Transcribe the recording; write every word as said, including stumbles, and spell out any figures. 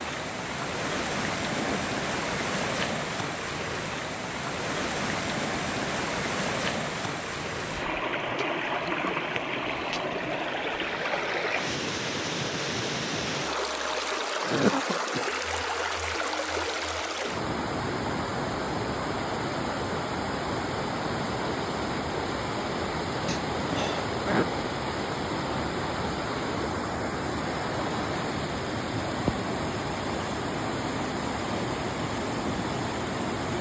(no speech)